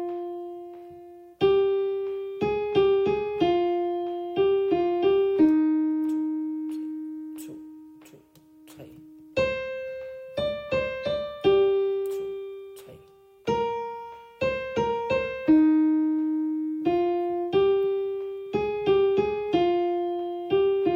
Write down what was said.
(no speech)